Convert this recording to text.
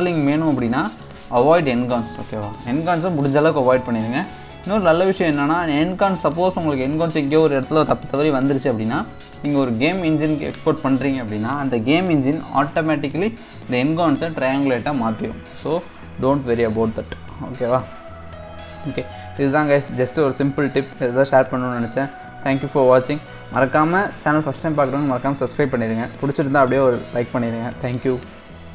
வேணும் அப்படின்னா அவாய்ட் என்கான்ஸ். ஓகேவா, என்கான்ஸை முடிஞ்ச அளவுக்கு அவாய்ட் பண்ணிடுங்க. இன்னொரு நல்ல விஷயம் என்னென்னா, என்கான்ஸ் சப்போஸ் உங்களுக்கு என்கான்ஸ் எங்கேயோ ஒரு இடத்துல தவறி வந்துருச்சு அப்படின்னா, நீங்கள் ஒரு கேம் இன்ஜினுக்கு எக்ஸ்போர்ட் பண்ணுறீங்க அப்படின்னா அந்த கேம் இன்ஜின் ஆட்டோமேட்டிக்கலி இந்த என்கான்ஸை ட்ரையாங்குலேட்டாக மாற்றிடும். So don't worry about that. ஓகேவா, ஓகே, இதுதான் கைஸ், ஜஸ்ட் ஒரு சிம்பிள் டிப் இதுதான் ஷேர் பண்ணணும்னு நினச்சேன். தேங்க்யூ ஃபார் வாட்சிங். மறக்காமல் சேனல் ஃபஸ்ட் டைம் பார்க்குறவங்க மறக்காமல் சப்ஸ்கிரைப் பண்ணிடுங்க. பிடிச்சிருந்தா அப்படியே ஒரு லைக் பண்ணிடுங்க. தேங்க்யூ.